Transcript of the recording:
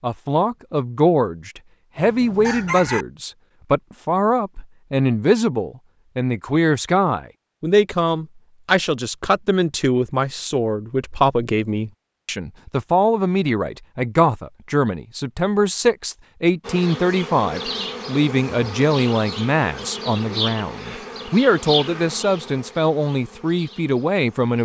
a flock of gorged, heavy-weighted buzzards, but far up and invisible in the clear sky. When they come, I shall just cut them in two with my sword, which Papa gave me. The fall of a meteorite at Gotha, Germany, September 6, 1835, leaving a jelly-like mass on the ground. We are told that this substance fell only 3 feet away from an